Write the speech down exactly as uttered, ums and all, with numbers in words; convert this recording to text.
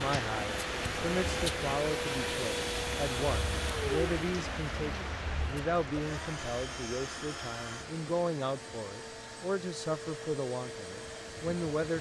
My hive permits the flower to be killed at once, where the bees can take it, without being compelled to waste their time in going out for it, or to suffer for the want of it, when the weather